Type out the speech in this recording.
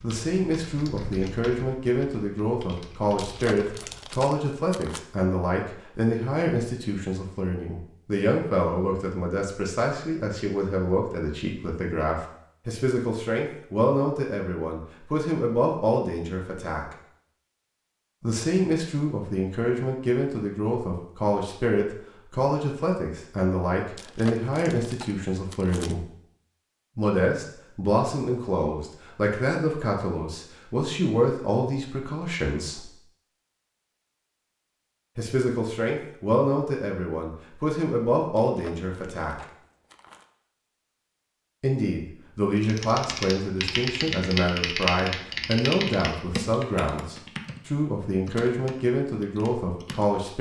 The same is true of the encouragement given to the growth of college spirit, college athletics, and the like in the higher institutions of learning. The young fellow looked at Modeste precisely as he would have looked at a cheap lithograph. His physical strength, well known to everyone, put him above all danger of attack. The same is true of the encouragement given to the growth of college spirit, college athletics, and the like in the higher institutions of learning. Modeste blossomed and closed, like that of Catullus. Was she worth all these precautions? His physical strength, well known to everyone, put him above all danger of attack. Indeed, the leisure class claims the distinction as a matter of pride, and no doubt with some grounds. True of the encouragement given to the growth of college spirit,